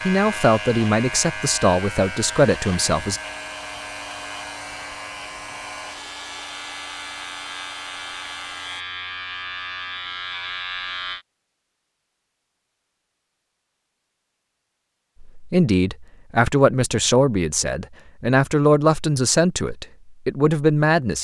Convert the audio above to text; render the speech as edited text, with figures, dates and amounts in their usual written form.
He now felt that he might accept the stall without discredit to himself as Indeed, after what Mr. Sorby had said, and after Lord Lufton's assent to it, it would have been madness